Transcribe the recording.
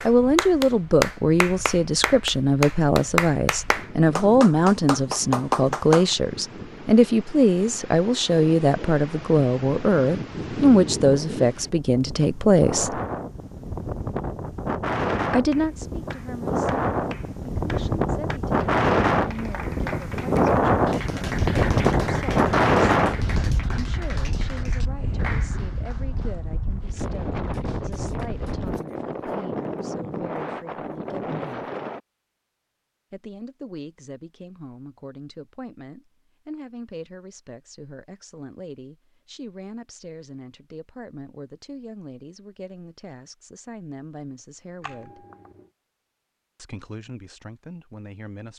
I will lend you a little book where you will see a description of a palace of ice and of whole mountains of snow called glaciers, and if you please, I will show you that part of the globe or Earth in which those effects begin to take place. I did not speak to her myself. I commissioned Zebby to I'm sure she has a right to receive every good I can bestow as a slight atonement for the pain I have so very frequently given her. At the end of the week, Zebby came home according to appointment, and having paid her respects to her excellent lady, she ran upstairs and entered the apartment where the two young ladies were getting the tasks assigned them by Mrs. Harewood. This conclusion be strengthened when they hear minister